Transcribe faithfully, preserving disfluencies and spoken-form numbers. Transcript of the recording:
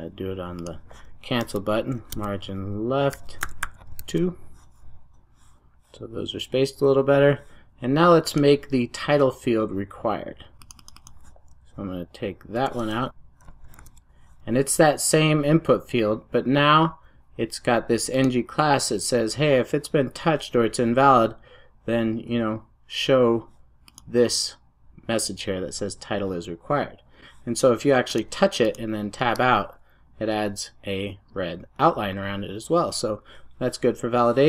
I do it on the cancel button, margin left two. So those are spaced a little better. And now let's make the title field required. So I'm going to take that one out. And it's that same input field, but now it's got this ng class that says, hey, if it's been touched or it's invalid, then, you know, show this message here that says title is required. And so if you actually touch it and then tab out, it adds a red outline around it as well. So that's good for validation.